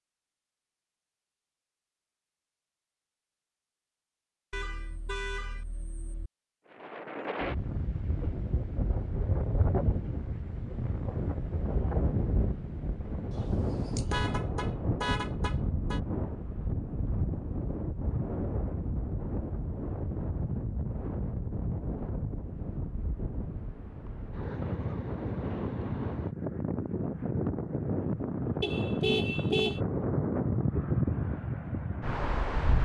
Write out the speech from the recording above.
(no speech)